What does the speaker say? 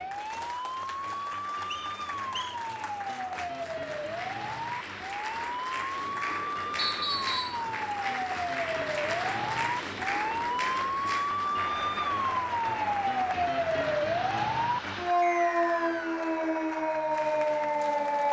(no speech)